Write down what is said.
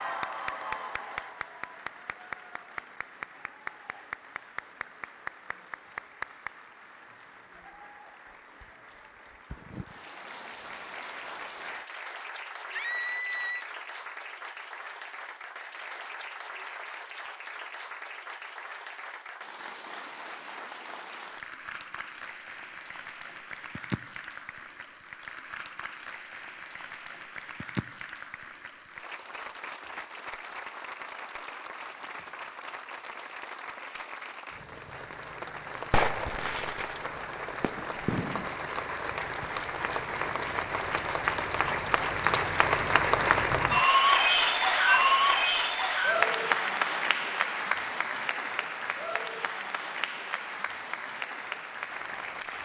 (no speech)